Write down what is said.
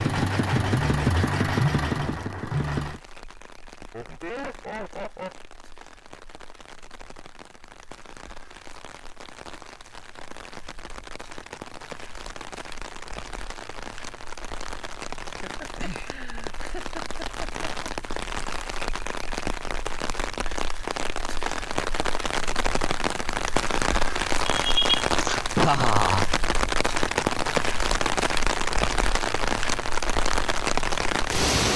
(no speech)